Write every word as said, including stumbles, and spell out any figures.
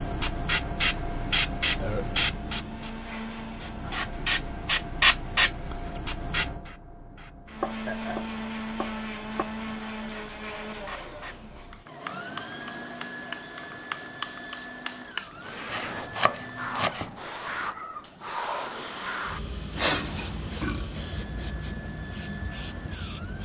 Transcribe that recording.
Evet.